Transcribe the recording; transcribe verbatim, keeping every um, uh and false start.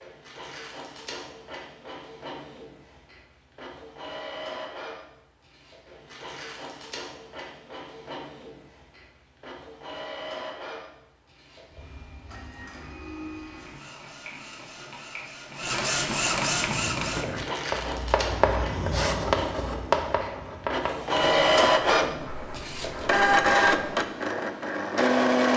(no speech)